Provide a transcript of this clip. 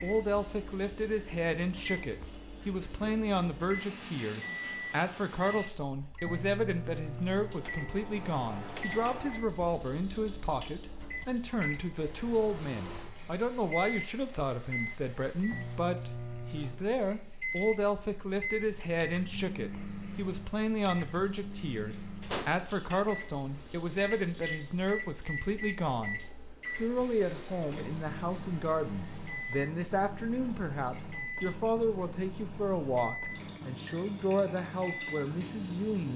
Old Elphick lifted his head and shook it. He was plainly on the verge of tears. As for Cardlestone, it was evident that his nerve was completely gone. He dropped his revolver into his pocket and turned to the two old men. "I don't know why you should have thought of him," said Breton, "but he's there." Old Elphick lifted his head and shook it. He was plainly on the verge of tears. As for Cardlestone, it was evident that his nerve was completely gone. "Thoroughly at home in the house and garden. Then this afternoon, perhaps, your father will take you for a walk and show Dora the house where Mrs. Ewing